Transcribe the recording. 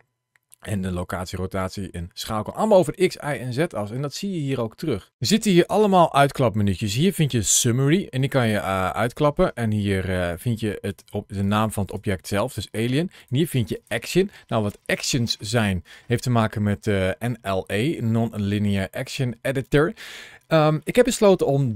En de locatie, rotatie en schakel. Allemaal over de X, Y en Z-as. En dat zie je hier ook terug. Er zitten hier allemaal uitklapmenu'tjes. Hier vind je Summary. En die kan je uitklappen. En hier vind je de naam van het object zelf. Dus Alien. En hier vind je Action. Nou, wat actions zijn, heeft te maken met NLA. Non-Linear Action Editor. Ik heb besloten om